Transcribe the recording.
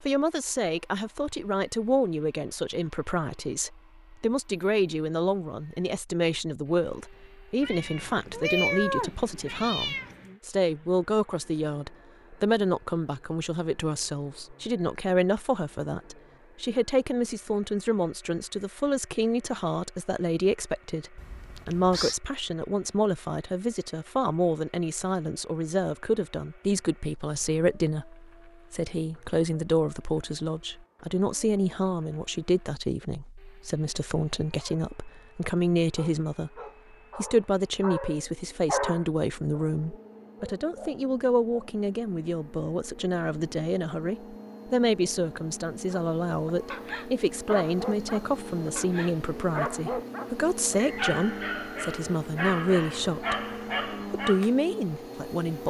For your mother's sake, I have thought it right to warn you against such improprieties. They must degrade you in the long run, in the estimation of the world, even if in fact they do not lead you to positive harm. Stay, we'll go across the yard. The men are not come back and we shall have it to ourselves. She did not care enough for her for that. She had taken Mrs. Thornton's remonstrance to the full as keenly to heart as that lady expected, and Margaret's passion at once mollified her visitor far more than any silence or reserve could have done. "These good people I see are at dinner," said he, closing the door of the porter's lodge. "I do not see any harm in what she did that evening," said Mr. Thornton, getting up and coming near to his mother. He stood by the chimney-piece with his face turned away from the room. "But I don't think you will go a-walking again with your beau at such an hour of the day in a hurry. There may be circumstances, I'll allow, that, if explained, may take off from the seeming impropriety." "For God's sake, John," said his mother, now really shocked. "What do you mean? Like one in